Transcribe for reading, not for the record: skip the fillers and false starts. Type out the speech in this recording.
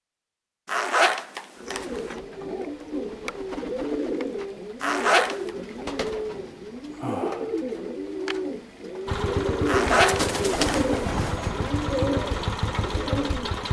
(no speech)